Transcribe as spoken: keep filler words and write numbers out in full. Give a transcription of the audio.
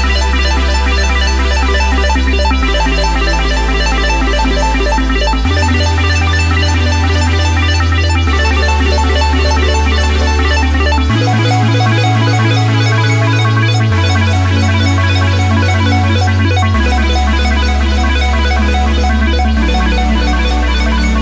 (no speech)